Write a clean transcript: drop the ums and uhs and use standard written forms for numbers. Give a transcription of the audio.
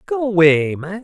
Go away, man.